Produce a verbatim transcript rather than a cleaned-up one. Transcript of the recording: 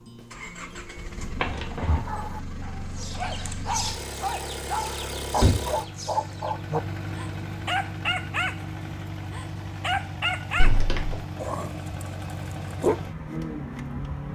(no speech)